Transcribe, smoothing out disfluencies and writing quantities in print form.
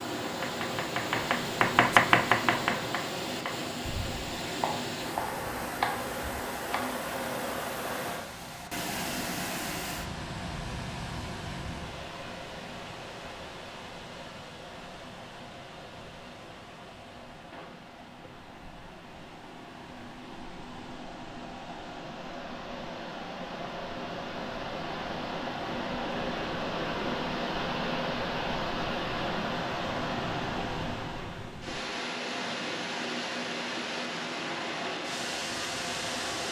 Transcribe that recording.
(no speech)